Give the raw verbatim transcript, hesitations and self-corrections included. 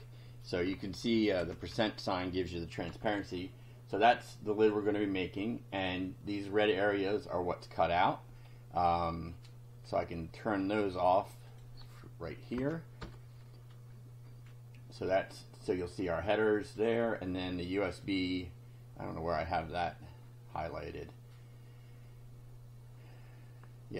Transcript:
So you can see uh, the percent sign gives you the transparency. So that's the lid we're going to be making, and these red areas are what's cut out. Um, so I can turn those off right here. So that's so you'll see our headers there, and then the U S B. I don't know where I have that highlighted. Yeah,